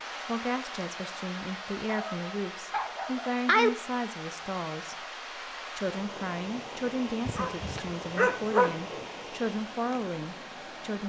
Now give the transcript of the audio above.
while gas jets were streaming into the air from the roofs and flaring from the sides of the stalls. Children crying, children dancing to the strings of an accordion, children quarreling, children